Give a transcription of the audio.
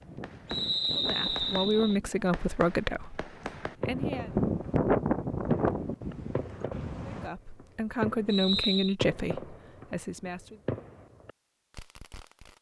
While we were mixing up with Ruggedo. And he had wake up and conquered the Gnome King in a jiffy as his master.